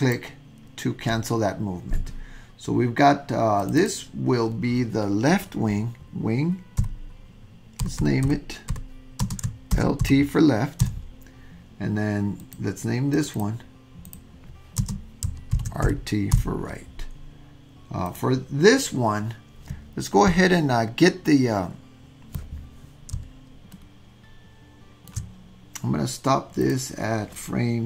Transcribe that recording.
click to cancel that movement. So we've got this will be the left wing. Let's name it LT for left, and then let's name this one RT for right. For this one, let's go ahead and get the I'm going to stop this at frame